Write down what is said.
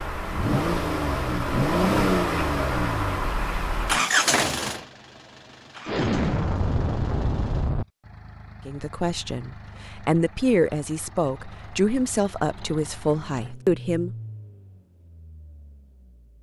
The question, and the peer, as he spoke, drew himself up to his full height. Him